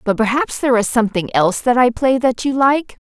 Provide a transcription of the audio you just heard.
but perhaps there is something else that I play that you like?